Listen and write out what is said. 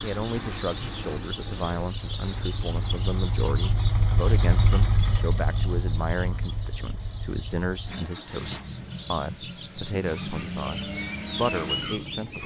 He had only to shrug his shoulders at the violence and untruthfulness of the majority, vote against them, and go back to his admiring constituents, to his dinners and his toasts. 5. Potatoes 25. Butter was 8 cents a